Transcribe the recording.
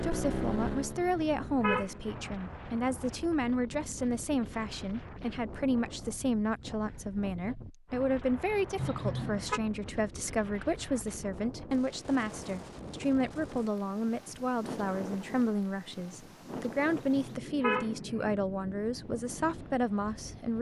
Joseph Wilmot was thoroughly at home with his patron, and as the two men were dressed in the same fashion, and had pretty much the same nonchalance of manner, it would have been very difficult for a stranger to have discovered which was the servant and which the master. The streamlet rippled along amidst wildflowers and trembling rushes. The ground beneath the feet of these two idle wanderers was a soft bed of moss and